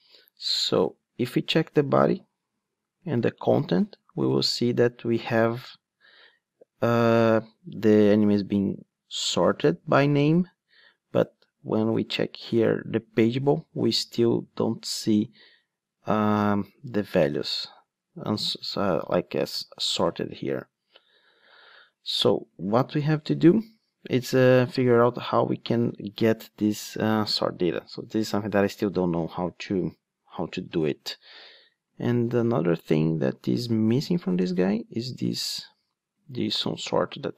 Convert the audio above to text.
So if we check the body and the content, we will see that we have the enemies being sorted by name, but when we check here the pageable, we still don't see the values like as sorted here. So what we have to do is figure out how we can get this sort data. So this is something that I still don't know how to do it. And another thing that is missing from this guy is this unsorted that